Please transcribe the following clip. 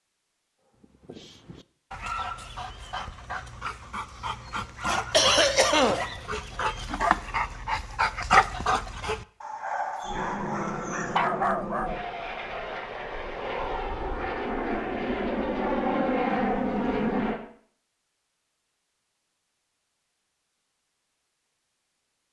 (no speech)